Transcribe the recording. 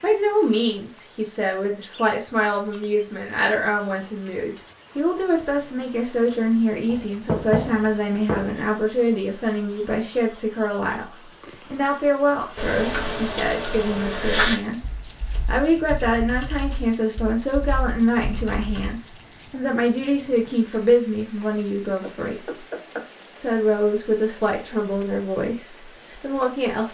"By no means," he said, with a slight smile of amusement at her unwonted mood. "He will do his best to make your sojourn here easy until such time as I may have an opportunity of sending you by ship to Carlisle. And now farewell, sir," he said, giving the two his hands. "I regret that an unkind chance has thrown so gallant a knight into my hands, and that my duty to the king forbids me from letting you go free," said Rose, with a slight tremble in her voice. Then looking at Elsie.